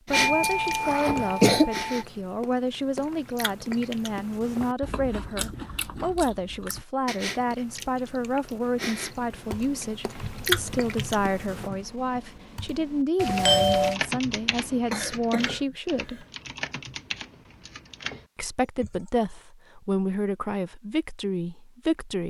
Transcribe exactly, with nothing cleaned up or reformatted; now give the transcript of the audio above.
But whether she fell in love with Petruchio, or whether she was only glad to meet a man who was not afraid of her, or whether she was flattered that, in spite of her rough words and spiteful usage, he still desired her for his wife, she did indeed marry him on Sunday, as he had sworn she should. Expected but death, when we heard a cry of "Victory! Victory!"